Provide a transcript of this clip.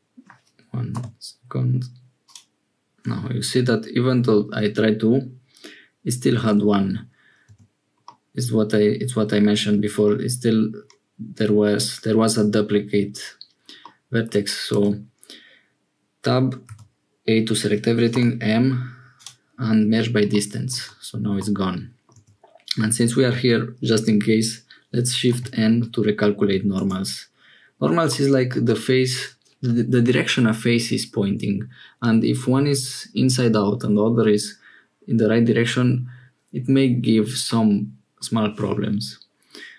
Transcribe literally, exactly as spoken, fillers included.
One second. Now you see that even though I tried to, it still had one. Is what I it's what I mentioned before. It still there was there was a duplicate vertex. So tab A to select everything, M, and merge by distance. So now it's gone. And since we are here, just in case, let's shift N to recalculate normals. Normals is like the face, the, the direction a face is pointing. And if one is inside out and the other is in the right direction, it may give some small problems.